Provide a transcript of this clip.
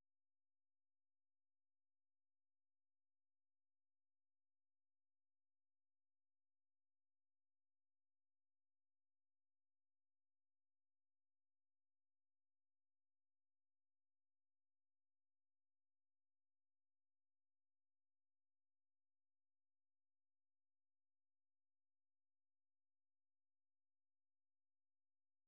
(no speech)